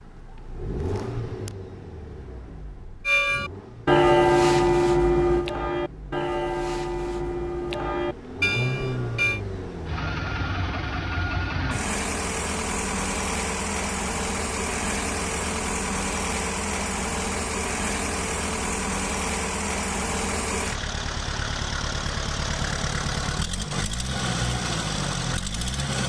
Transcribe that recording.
(no speech)